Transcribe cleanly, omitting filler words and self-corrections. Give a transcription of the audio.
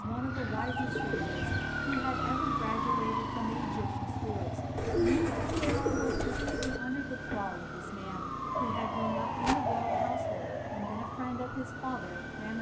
one of the wisest rulers who had ever graduated from the Egyptian schools. Pharaoh was completely under the thrall of this man, who had grown up in the royal household and been a friend of his father,